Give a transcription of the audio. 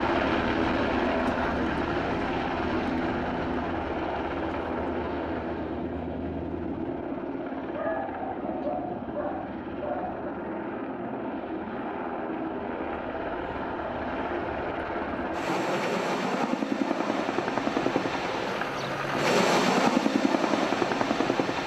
(no speech)